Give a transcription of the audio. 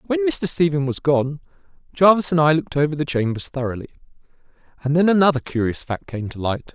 When Mr. Stephen was gone, Jarvis and I looked over the chambers thoroughly. And then another curious fact came to light.